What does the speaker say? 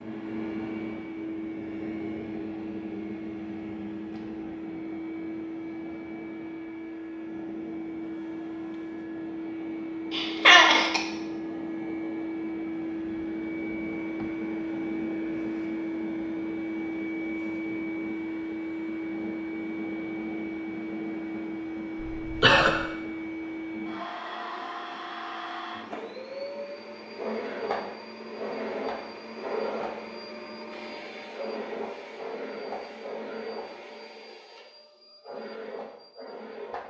(no speech)